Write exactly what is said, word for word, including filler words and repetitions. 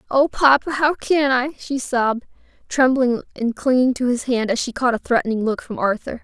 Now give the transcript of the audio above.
"Oh, Papa, how can I?" she sobbed, trembling and clinging to his hand as she caught a threatening look from Arthur.